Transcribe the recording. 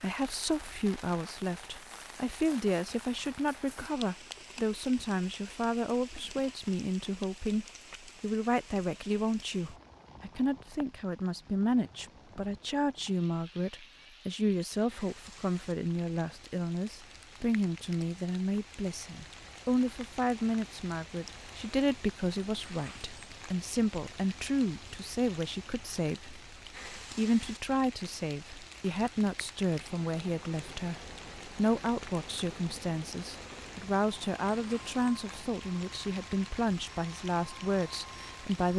I have so few hours left. I feel, dear, as if I should not recover, though sometimes your father overpersuades me into hoping. You will write directly, won't you? I cannot think how it must be managed, but I charge you, Margaret, as you yourself hope for comfort in your last illness, bring him to me that I may bless him. Only for 5 minutes, Margaret. She did it because it was right, and simple, and true, to save where she could save. Even to try to save. He had not stirred from where he had left her. No outward circumstances had roused her out of the trance of thought in which she had been plunged by his last words, and by the